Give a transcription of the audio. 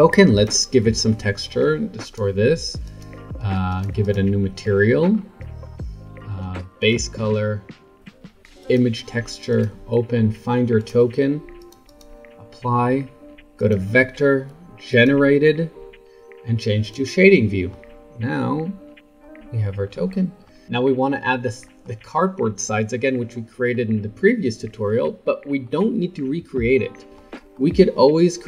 Okay, let's give it some texture. Destroy this. Give it a new material. Base color. Image texture. Open. Find your token. Apply. Go to vector. Generated. And change to shading view. Now we have our token. Now we want to add the cardboard sides again, which we created in the previous tutorial, but we don't need to recreate it. We could always